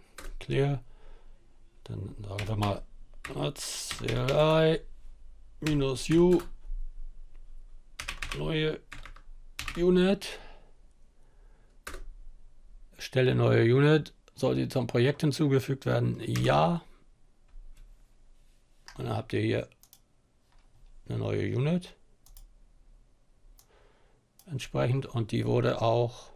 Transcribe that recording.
clear. Dann sagen wir mal CLI -U neue Unit. Stelle neue Unit. Soll sie zum Projekt hinzugefügt werden? Ja. Und dann habt ihr hier eine neue Unit. Entsprechend. Und die wurde auch